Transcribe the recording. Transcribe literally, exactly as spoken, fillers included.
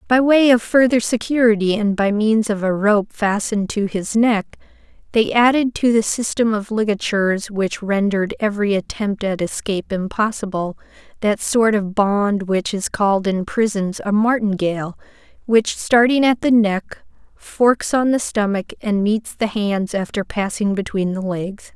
By way of further security and by means of a rope fastened to his neck, they added to the system of ligatures which rendered every attempt at escape impossible that sort of bond which is called in prisons a martingale, which, starting at the neck, forks on the stomach and meets the hands after passing between the legs.